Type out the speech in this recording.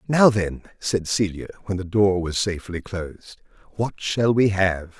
"Now then," said Celia, when the door was safely closed, "what shall we have?"